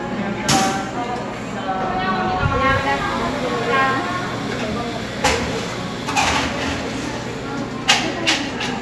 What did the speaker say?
(no speech)